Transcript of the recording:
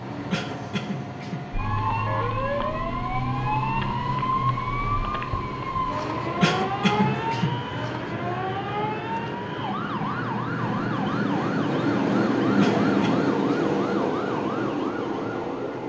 (no speech)